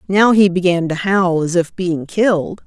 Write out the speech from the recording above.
Now he began to howl as if being killed.